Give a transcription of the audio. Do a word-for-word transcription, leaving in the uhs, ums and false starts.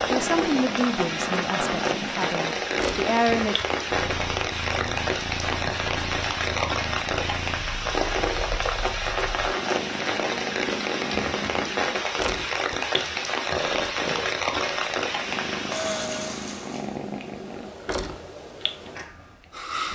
There's something lugubrious in the aspect of the cabin. The air in it